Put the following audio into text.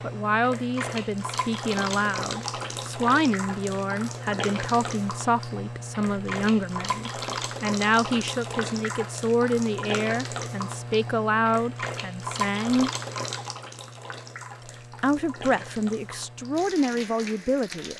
But while these had been speaking aloud, Swinenbjorn had been talking softly to some of the younger men. And now he shook his naked sword in the air, and spake aloud, and sang. Out of breath from the extraordinary volubility